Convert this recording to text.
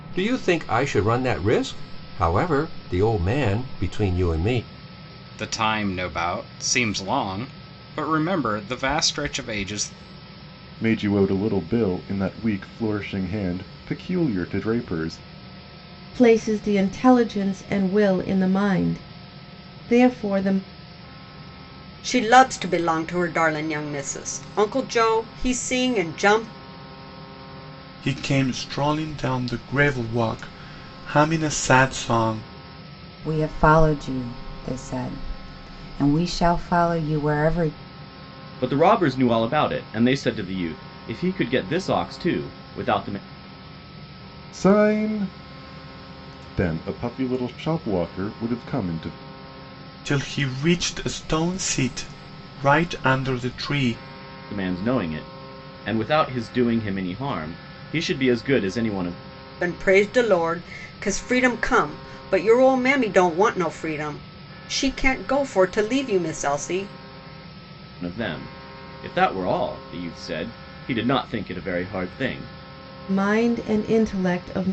Do you think I should run that risk? However, the old man, between you and me..." "The time, no doubt, seems long, but remember the vast stretch of ages..." Madge waved a little bill in that weak, flourishing hand peculiar to drapers. "Places the intelligence and will in the mind. Therefore the..." "She loves to belong to her darling young missus. Uncle Joe, he sing and jump..." He came strolling down the gravel walk, humming a sad song. "We have followed you," they said, "and we shall follow you wherever..." But the robbers knew all about it, and they said to the youth, if he could get this ox too, without the... "Sign!" Then a puffy little shopwalker would have come into... till he reached a stone seat right under the tree. The man's knowing it, and without his doing him any harm, he should be as good as anyone of... "And praise the Lord, 'cause freedom come, but your old mammy don't want no freedom. She can't go for to leave you, Miss Elsie." Of them. If that were all, the youth said, he did not think it a very hard thing. Mind and intellect of